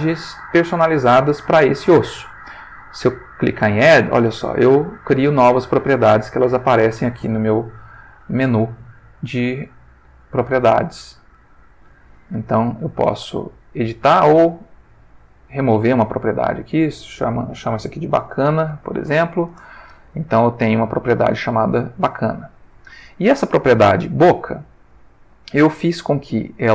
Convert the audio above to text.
personalizadas para esse osso. Se eu clicar em Add, olha só, eu crio novas propriedades que elas aparecem aqui no meu menu de propriedades. Então eu posso editar ou remover uma propriedade aqui, chama isso aqui de bacana, por exemplo. Então eu tenho uma propriedade chamada bacana. E essa propriedade boca, eu fiz com que ela